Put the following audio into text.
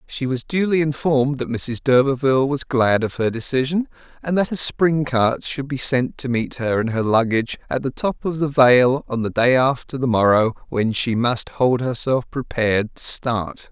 She was duly informed that Mrs. d'Urberville was glad of her decision, and that a spring cart should be sent to meet her and her luggage at the top of the vale on the day after the morrow, when she must hold herself prepared to start.